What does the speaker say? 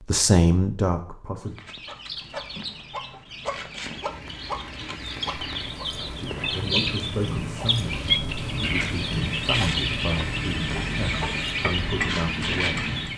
The same dark possibility.